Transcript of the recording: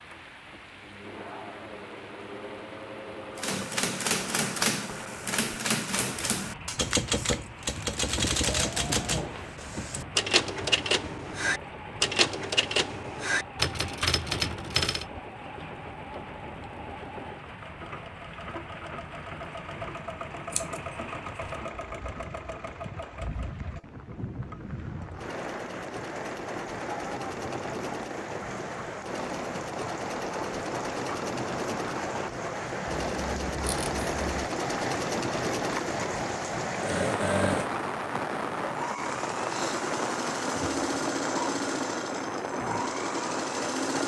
(no speech)